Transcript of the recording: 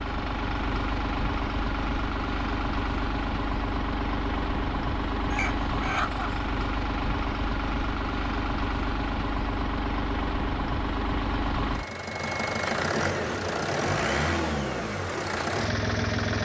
(no speech)